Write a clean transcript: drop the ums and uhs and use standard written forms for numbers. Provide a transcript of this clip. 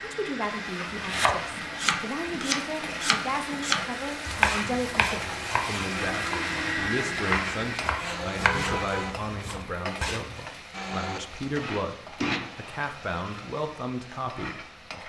Which would you rather be if you had a choice? Divinely beautiful, or dazzling, clever, or angelically good? Something dazzling. In this spring sunshine, I improvised awning of brown silk, lounged Peter Blood, a calf-bound, well-thumbed copy of